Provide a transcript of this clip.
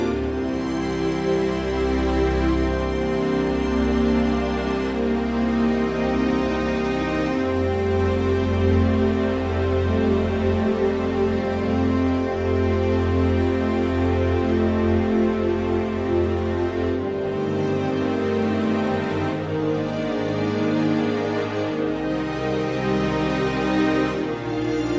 (no speech)